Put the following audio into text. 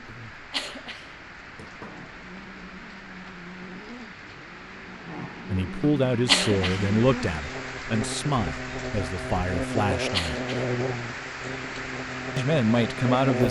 And he pulled out his sword and looked at it and smiled as the fire flashed on it. Men might come out of this